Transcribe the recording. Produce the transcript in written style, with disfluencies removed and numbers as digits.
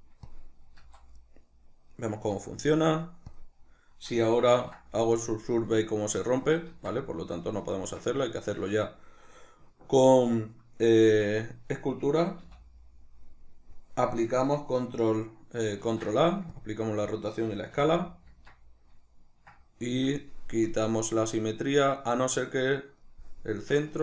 Vemos cómo funciona. Si ahora hago el survey cómo se rompe, ¿vale? Por lo tanto no podemos hacerlo, hay que hacerlo ya con escultura. Aplicamos control A, aplicamos la rotación y la escala y quitamos la simetría, a no ser que el centro